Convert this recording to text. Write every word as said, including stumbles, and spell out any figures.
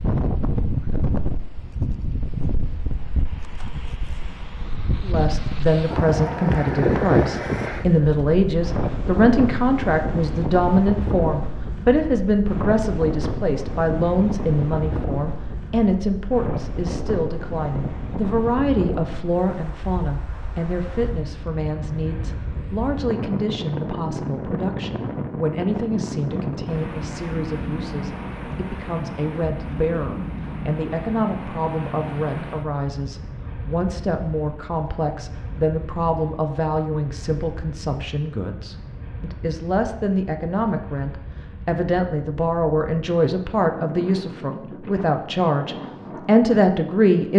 Less than the present competitive price. In the Middle Ages, the renting contract was the dominant form, but it has been progressively displaced by loans in money form, and its importance is still declining. The variety of flora and fauna and their fitness for man's needs largely condition the possible production. When anything is seen to contain a series of uses, it becomes a rent bearer, and the economic problem of rent arises, one step more complex than the problem of valuing simple consumption goods. It is less than the economic rent. Evidently, the borrower enjoys a part of the usufruct without charge, and to that degree